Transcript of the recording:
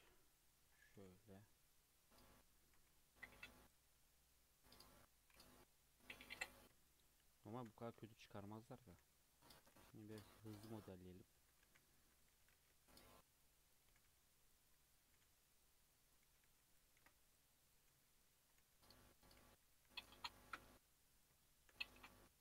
Şöyle. Ama bu kadar kötü çıkarmazlar da. Şimdi bir hızlı modelleyelim.